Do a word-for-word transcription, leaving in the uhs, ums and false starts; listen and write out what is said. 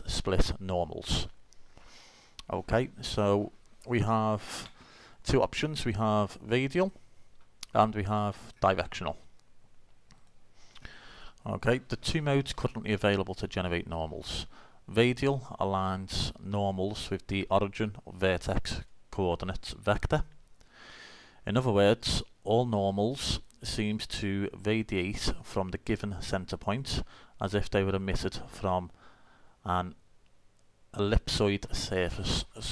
split normals. Okay, so we have two options. We have radial and we have directional. Okay, the two modes currently available to generate normals. Radial aligns normals with the origin vertex coordinates vector. In other words, all normals seems to radiate from the given center point as if they were emitted from an ellipsoid surface